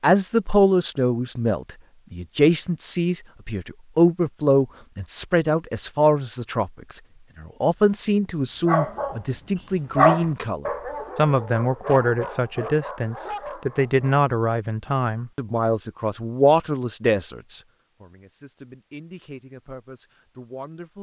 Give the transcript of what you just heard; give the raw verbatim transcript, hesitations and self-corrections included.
As the polar snows melt, the adjacent seas appear to overflow and spread out as far as the tropics, and are often seen to assume a distinctly green color. Some of them were quartered at such a distance that they did not arrive in time. Miles across waterless deserts, forming a system and indicating a purpose, the wonderful